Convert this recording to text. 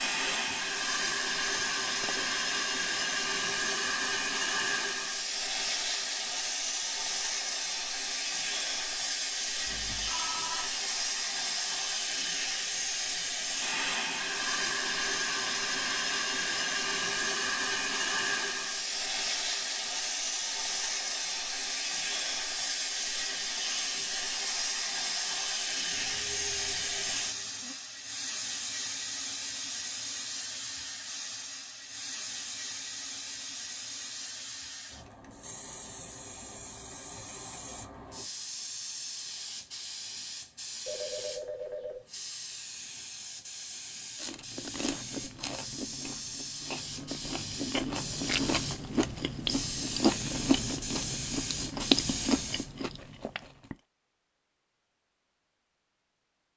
(no speech)